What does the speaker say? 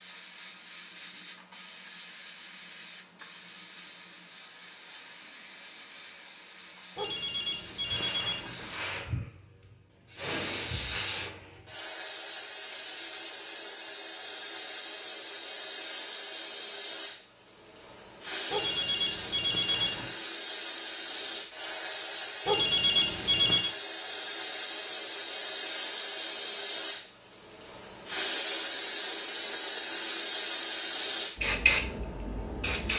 (no speech)